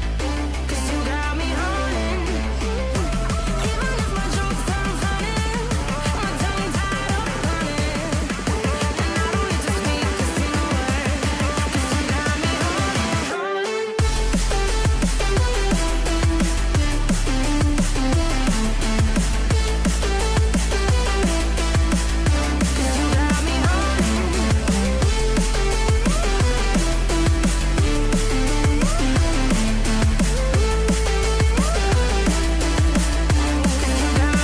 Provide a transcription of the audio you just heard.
(no speech)